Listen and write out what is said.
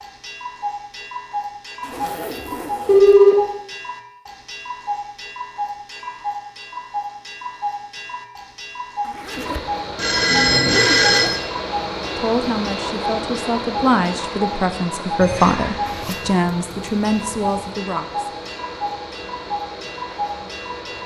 Told how much she felt herself obliged for the preference of her father. The gems, the tremendous walls of the rocks,